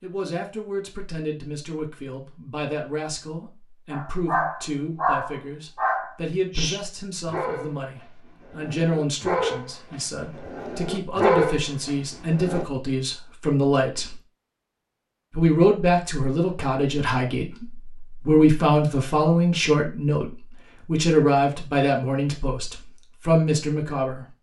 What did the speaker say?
It was afterwards pretended to Mr. Wickfield by that rascal, and proved too, by figures, that he had possessed himself of the money, on general instructions, he said, to keep other deficiencies and difficulties from the light. We rode back to her little cottage at Highgate, where we found the following short note, which had arrived by that morning's post, from Mr. Micawber.